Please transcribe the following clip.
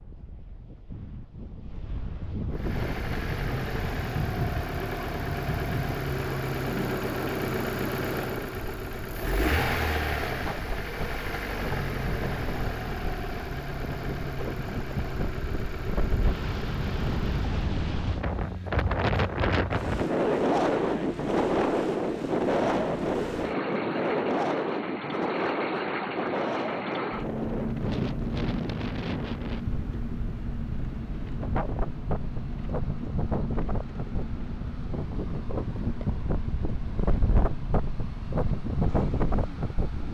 (no speech)